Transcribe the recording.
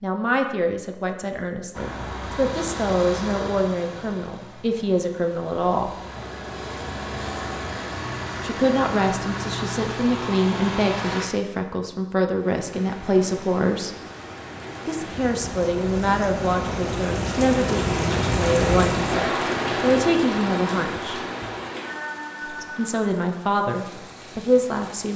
"Now my theory," said Whiteside earnestly, "is that this fellow is no ordinary criminal, if he is a criminal at all." She could not rest until she sent for McLean and begged him to save Freckles from further risk in that place of horrors. This hair-splitting in the matter of logical terms never did mean much in the way of one can say, but I take it you have a hunch. And so did my father, but his laugh soon